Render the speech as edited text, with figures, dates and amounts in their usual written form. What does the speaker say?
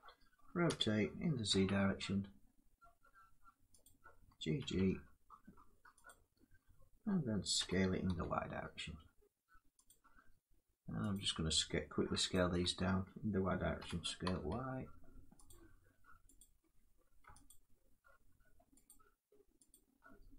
rotate in the Z direction, GG, and then scale it in the Y direction. And I'm just going to quickly scale these down in the Y direction, scale Y.